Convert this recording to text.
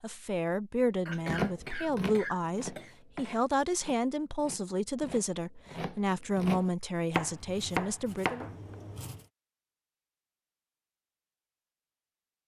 a fair, bearded man with pale blue eyes. He held out his hand impulsively to the visitor, and after a momentary hesitation, Mr. Brigham